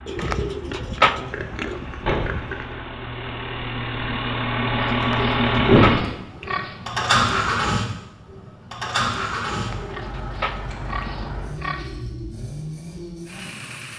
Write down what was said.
(no speech)